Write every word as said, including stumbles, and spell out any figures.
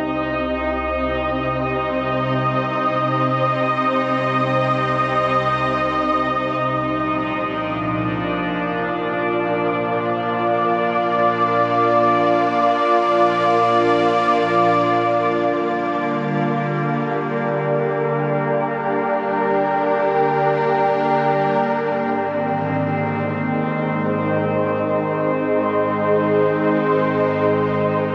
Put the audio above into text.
(no speech)